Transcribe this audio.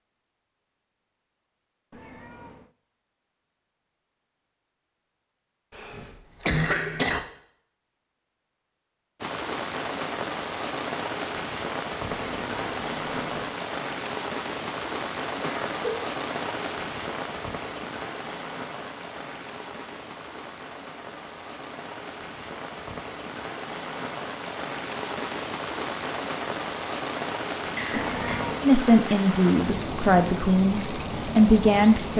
"Innocent indeed!" cried the Queen, and began to